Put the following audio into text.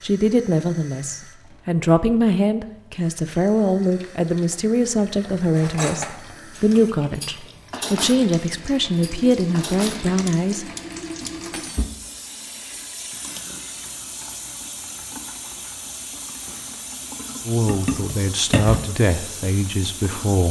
She did it nevertheless, and dropping my hand, cast a farewell look at the mysterious object of her interest, the new cottage. A change of expression appeared in her bright brown eyes. Wolves thought they had starved to death ages before.